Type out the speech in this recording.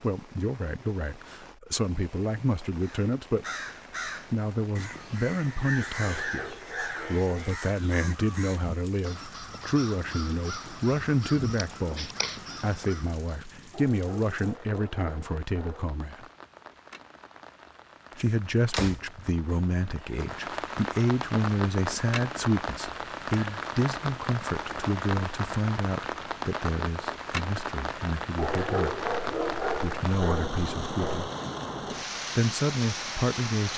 Well, you're right. Some people like mustard with turnips, but now there was Baron Poniatowski. Lord, but that man did know how to live. True Russian, you know. Russian to the backbone. I say to my wife, give me a Russian every time for a table comrade. She had just reached the romantic age, the age when there is a sad sweetness, a dismal comfort to a girl to find out that there is a mystery connected with her birth, which no other piece of cooking. Then suddenly, partly dazed